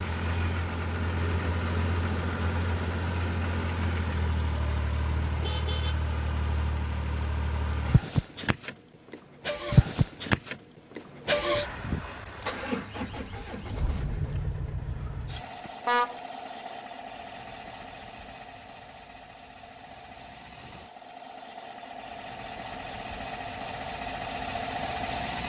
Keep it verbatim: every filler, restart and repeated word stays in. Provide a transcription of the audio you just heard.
(no speech)